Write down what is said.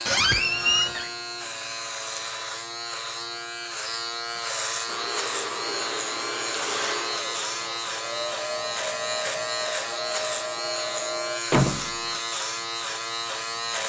(no speech)